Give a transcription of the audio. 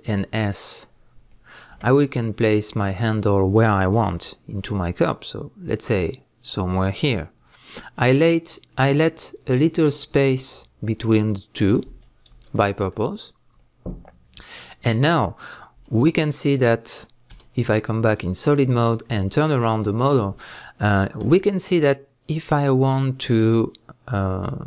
and S. I can place my handle where I want into my cup, so let's say somewhere here. I let a little space between the two by purpose. And now we can see that if I come back in solid mode and turn around the model, we can see that if I want to